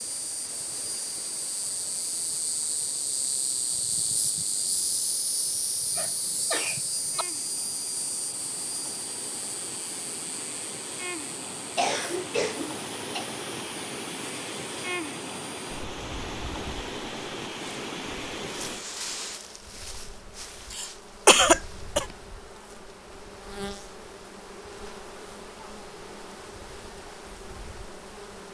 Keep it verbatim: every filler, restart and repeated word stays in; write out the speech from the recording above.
(no speech)